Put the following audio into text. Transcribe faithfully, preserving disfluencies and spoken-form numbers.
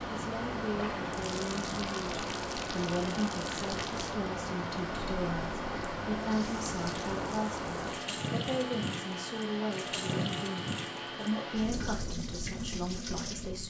Islamic belief is originally converted into self-expressed tales. It has research forecasting, but their wings and soar away to the unknown. I've not been accustomed to such long flights, they